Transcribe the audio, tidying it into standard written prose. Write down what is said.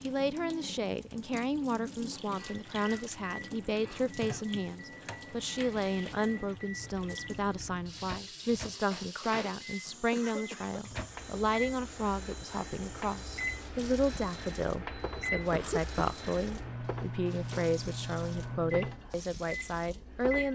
He laid her in the shade, and carrying water from the swamp in the crown of his hat, he bathed her face and hands, but she lay in unbroken stillness without a sign of life. Mrs. Duncan cried out and sprang down the trail, alighting on a frog that was hopping across. "The little daffodil," said Whiteside thoughtfully, repeating a phrase which Charlie had quoted. Early in